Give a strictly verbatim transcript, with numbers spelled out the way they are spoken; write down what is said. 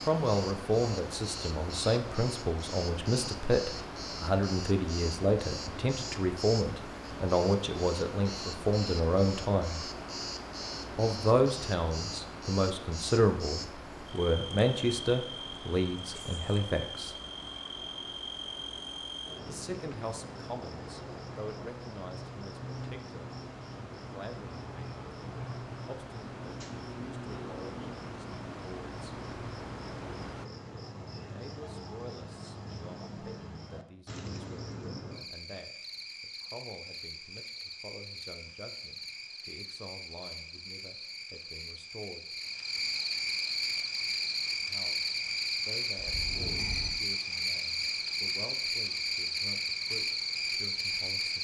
Cromwell reformed that system on the same principles on which Mister Pitt, one hundred thirty years later, attempted to reform it, and on which it was at length reformed in our own time. Of those towns, the most considerable were Manchester, Leeds and Halifax. The second House of Commons, though it recognised him as protector, gladly obstinately refused to abolish his lords. The ablest royalists were unbidden that these things were correct, and that, if Cromwell had been permitted to follow his own judgment, the exiled line would never have been restored. How, though they abhorred the Puritan name, were well pleased to inherit the fruit of Puritan policy.